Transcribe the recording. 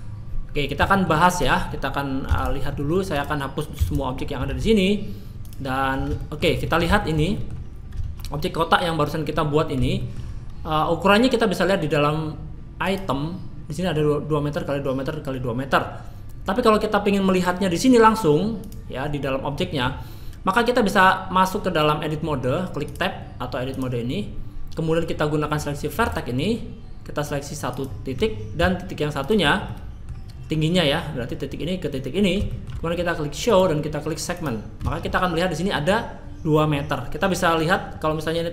Oke, kita akan bahas ya. Kita akan lihat dulu. Saya akan hapus semua objek yang ada di sini. Dan oke, kita lihat ini objek kotak yang barusan kita buat ini. Ukurannya kita bisa lihat di dalam item. Di sini ada 2 meter kali 2 meter kali 2 meter. Tapi kalau kita ingin melihatnya di sini langsung ya di dalam objeknya, maka kita bisa masuk ke dalam edit mode, klik tab atau edit mode ini. Kemudian kita gunakan seleksi vertex ini. Kita seleksi satu titik dan titik yang satunya tingginya ya, berarti titik ini ke titik ini. Kemudian kita klik show dan kita klik segment. Maka kita akan melihat di sini ada 2 meter. Kita bisa lihat kalau misalnya ini